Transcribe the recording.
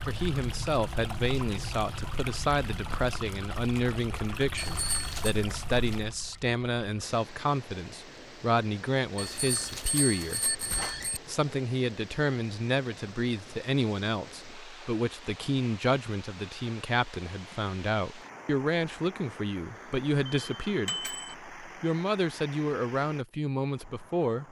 for he himself had vainly sought to put aside the depressing and unnerving conviction that in steadiness, stamina, and self-confidence, Rodney Grant was his superior, something he had determined never to breathe to anyone else, but which the keen judgment of the team captain had found out. "Your ranch looking for you, but you had disappeared. Your mother said you were around a few moments before,